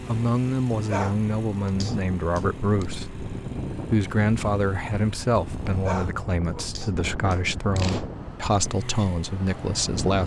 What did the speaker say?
Among them was a young nobleman named Robert Bruce, whose grandfather had himself been one of the claimants to the Scottish throne. Hostile tones of Nicholas's last